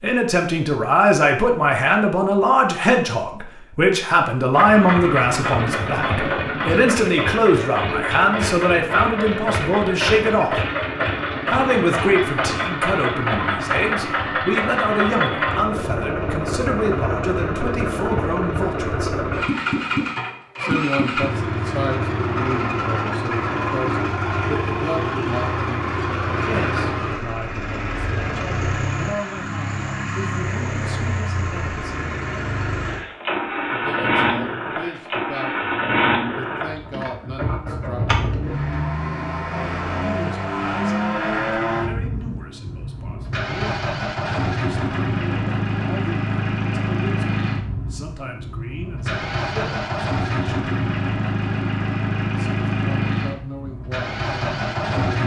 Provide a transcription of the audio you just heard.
In attempting to rise, I put my hand upon a large hedgehog, which happened to lie among the grass upon its back. It instantly closed round my hand, so that I found it impossible to shake it off. Having with great fatigue cut open one of these eggs, we let out a young one, unfeathered, considerably larger than 20 full-grown vultures. Soon one passed the sides of the room, so because the blood would not be. Yes, replied the sometimes green and sometimes red. Knowing why.